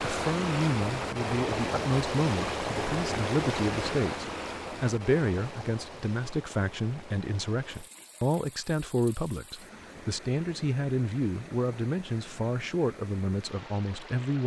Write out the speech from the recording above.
Strong union will be of the utmost moment to the peace and liberty of the states, as a barrier against domestic faction and insurrection. All extant for republics, the standards he had in view were of dimensions far short of the limits of almost every